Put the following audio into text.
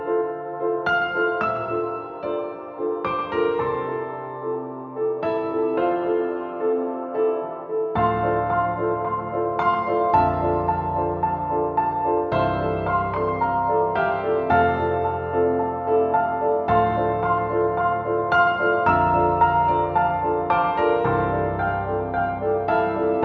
(no speech)